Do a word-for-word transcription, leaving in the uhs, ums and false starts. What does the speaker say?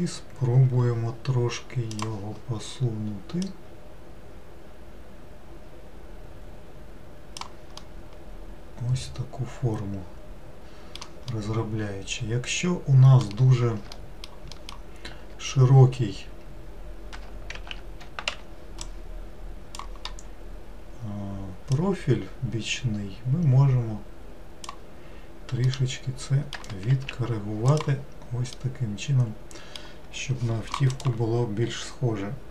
І спробуємо трошки його посунути. Ось таку форму розробляючи. Якщо у нас дуже широкий профіль бічний, ми можемо трішечки це відкоригувати ось таким чином, щоб на автівку було більш схоже.